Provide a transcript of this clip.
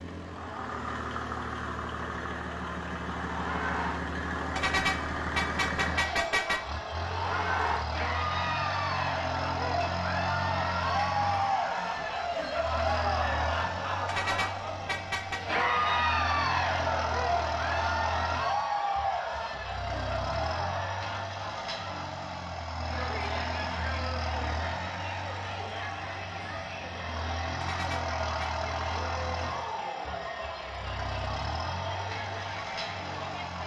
(no speech)